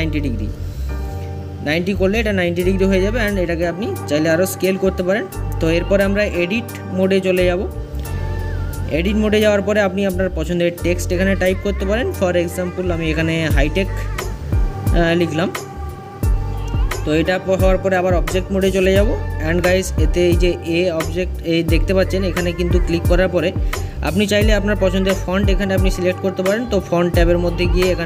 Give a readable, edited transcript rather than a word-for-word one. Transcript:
90 degree 90 করলে এটা 90 degree হয়ে যাবে। অ্যান্ড এটাকে আপনি চাইলে আরও স্কেল করতে পারেন। তো এরপরে আমরা এডিট মোডে চলে যাব। এডিট মোডে যাওয়ার পরে আপনি আপনার পছন্দের টেক্সট এখানে টাইপ করতে পারেন। ফর এক্সাম্পল আমি এখানে হাইটেক লিখলাম। তো এটা হওয়ার পরে আবার অবজেক্ট মোডে চলে যাব। অ্যান্ড গাইস এতে এই যে অবজেক্ট দেখতে পাচ্ছেন, এখানে কিন্তু ক্লিক করার পরে আপনি চাইলে আপনার পছন্দের ফন্ট এখানে আপনি সিলেক্ট করতে পারেন। তো ফন্ট ট্যাবের মধ্যে গিয়ে এখানে